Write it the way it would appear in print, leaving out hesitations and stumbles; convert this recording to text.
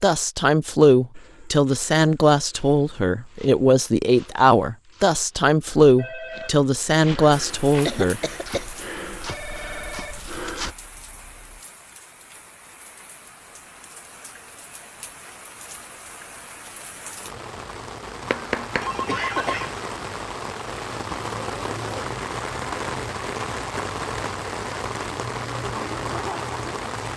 Thus time flew, till the sandglass told her it was the 8th hour. Thus time flew, till the sandglass told her.